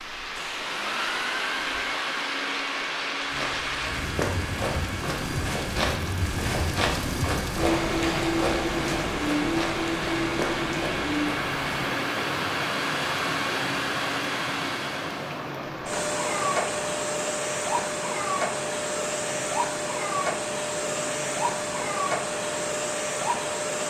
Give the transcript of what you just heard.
(no speech)